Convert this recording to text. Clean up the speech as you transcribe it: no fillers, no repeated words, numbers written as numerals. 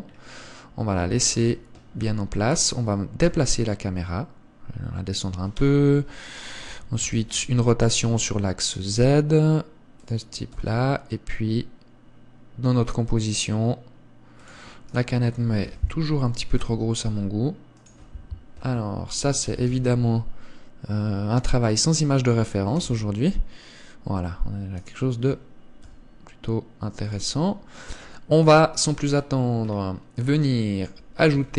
On va la laisser bien en place. On va déplacer la caméra. On va descendre un peu. Ensuite, une rotation sur l'axe Z de ce type-là. Et puis, dans notre composition, la canette m'est toujours un petit peu trop grosse à mon goût. Alors, ça, c'est évidemment un travail sans image de référence aujourd'hui. Voilà, on a quelque chose de plutôt intéressant. On va, sans plus attendre, venir ajouter